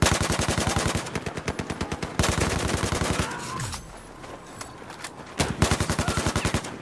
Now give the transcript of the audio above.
(no speech)